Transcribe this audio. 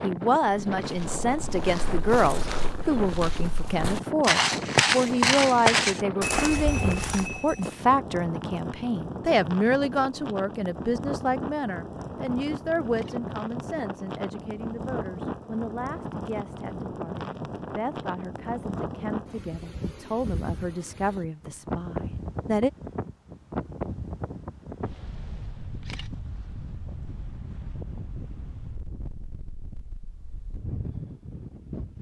He was much incensed against the girls who were working for Kenneth Ford, for he realized that they were proving an important factor in the campaign. They have merely gone to work in a businesslike manner and used their wits and common sense in educating the voters. When the last guest had departed, Beth got her cousins and Kenneth together and told them of her discovery of the spy. That it